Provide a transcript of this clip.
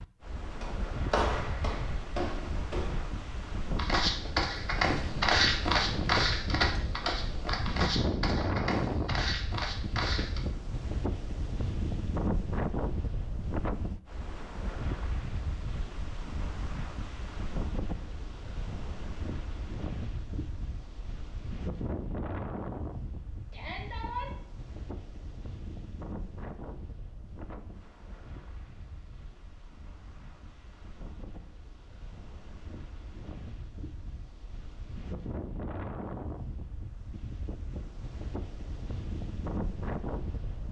(no speech)